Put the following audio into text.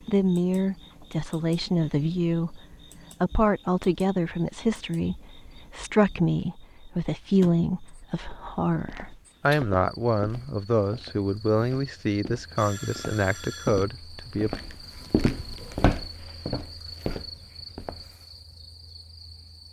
the mere desolation of the view, apart altogether from its history, struck me with a feeling of horror. I am not one of those who would willingly see this Congress enact a code to be